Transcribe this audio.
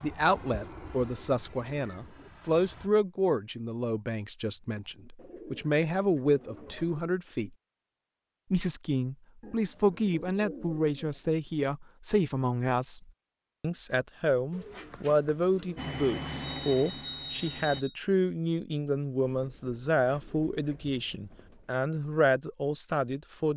The outlet, or the Susquehanna, flows through a gorge in the low banks just mentioned, which may have a width of 200 feet. Mrs. King, please forgive and let poor Rachel stay here, safe among us. At home were devoted to books, for she had the true New England woman's desire for education, and read or studied for